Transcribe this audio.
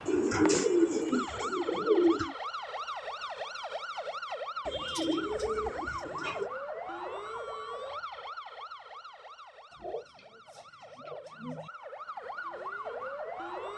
(no speech)